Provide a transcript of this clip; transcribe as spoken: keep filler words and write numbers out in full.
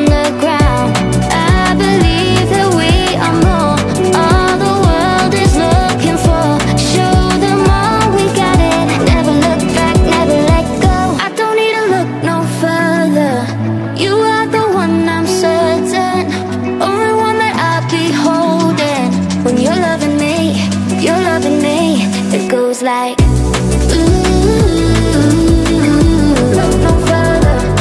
the ground. I believe that we are more, all the world is looking for. Show them all we got it. Never look back, never let go. I don't need to look no further. You are the one I'm certain, only one that I'll be holding. When you're loving me, you're loving me. It goes like